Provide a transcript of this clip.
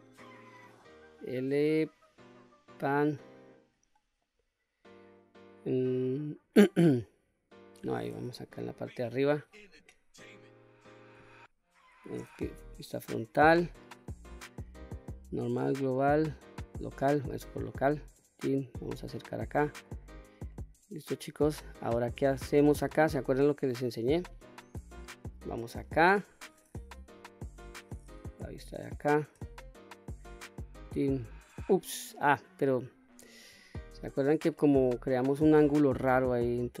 Elephant. No, ahí vamos acá en la parte de arriba. Vista frontal. Normal, global, local. Es por local. Vamos a acercar acá. Listo, chicos. Ahora, ¿qué hacemos acá? ¿Se acuerdan lo que les enseñé? Vamos acá. La vista de acá. Ups. Pero ¿se acuerdan que como creamos un ángulo raro ahí?